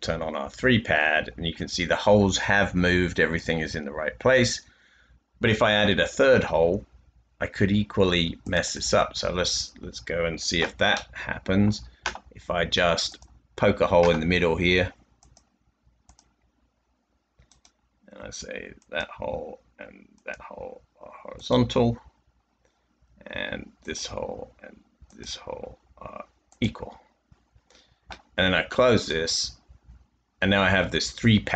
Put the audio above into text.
turn on our 3-pad, and you can see the holes have moved, everything is in the right place. But if I added a 3rd hole, I could equally mess this up. So let's go and see if that happens. If I just poke a hole in the middle here, and I say that hole and that hole are horizontal, and this hole and this hole are equal. And then I close this, and now I have this 3-pad